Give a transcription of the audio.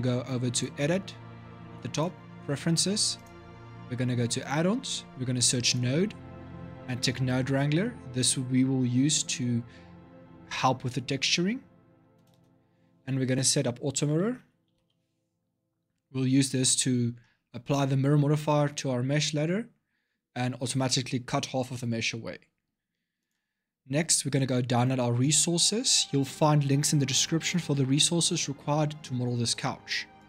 Go over to edit, the top, preferences. We're going to go to add-ons. We're going to search Node and tick Node Wrangler. This we will use to help with the texturing. And we're going to set up auto mirror. We'll use this to apply the mirror modifier to our mesh ladder and automatically cut half of the mesh away. Next, we're going to go download our resources. You'll find links in the description for the resources required to model this couch.